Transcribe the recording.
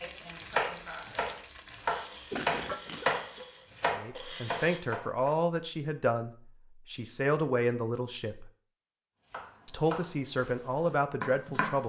in the cooking process. And thanked her for all that she had done. She sailed away in the little ship, told the sea serpent all about the dreadful trouble